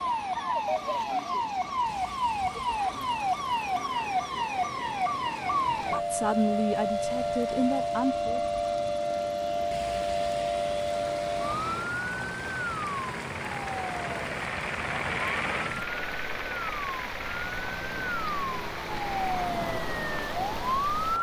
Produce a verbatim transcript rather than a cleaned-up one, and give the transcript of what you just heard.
But suddenly I detected in that unfit